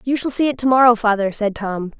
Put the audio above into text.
"You shall see it tomorrow, father," said Tom.